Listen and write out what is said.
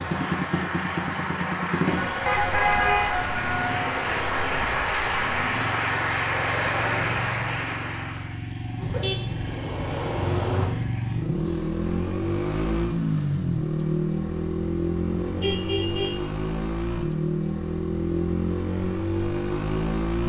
(no speech)